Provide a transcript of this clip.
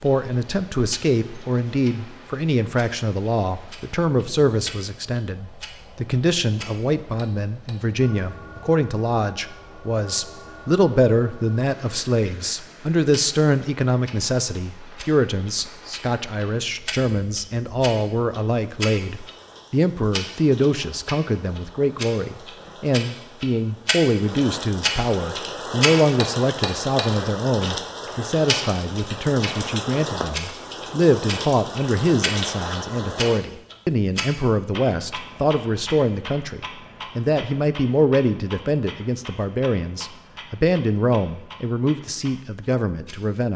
For an attempt to escape, or indeed for any infraction of the law, the term of service was extended. The condition of white bondmen in Virginia, according to Lodge, was little better than that of slaves. Under this stern economic necessity, Puritans, Scotch-Irish, Germans, and all were alike laid. The Emperor Theodosius conquered them with great glory, and, being wholly reduced to his power, and no longer selected a sovereign of their own, dissatisfied with the terms which he granted them, lived and fought under his ensigns and authority. Justinian, Emperor of the West, thought of restoring the country, and that he might be more ready to defend it against the barbarians, abandoned Rome and removed the seat of the government to Ravenna.